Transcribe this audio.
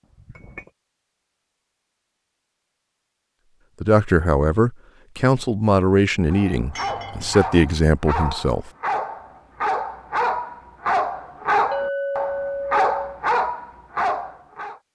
The doctor, however, counseled moderation in eating and set the example himself.